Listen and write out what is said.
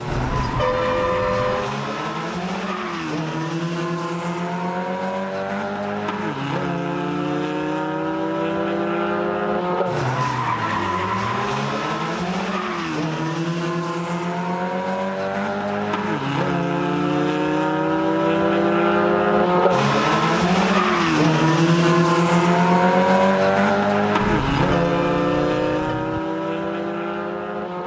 (no speech)